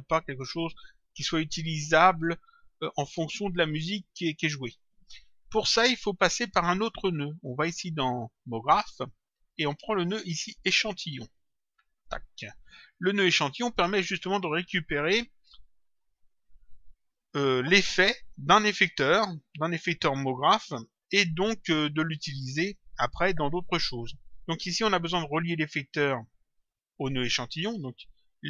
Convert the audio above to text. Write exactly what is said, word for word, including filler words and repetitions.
pas quelque chose qui soit utilisable euh, en fonction de la musique qui est, qui est jouée. Pour ça, il faut passer par un autre nœud. On va ici dans MoGraph et on prend le nœud ici échantillon. Tac. Le nœud échantillon permet justement de récupérer euh, l'effet d'un effecteur, d'un effecteur MoGraph, et donc euh, de l'utiliser après dans d'autres choses. Donc ici, on a besoin de relier l'effecteur au nœud échantillon. Donc